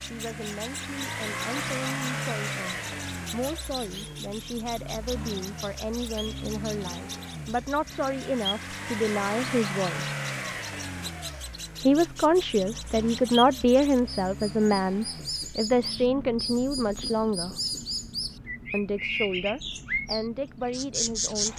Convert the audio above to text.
She was immensely and unfailingly sorry for her. More sorry than she had ever been for anyone in her life, but not sorry enough to deny his voice. He was conscious that he could not bear himself as a man if the strain continued much longer. On Dick's shoulder, and Dick buried in his own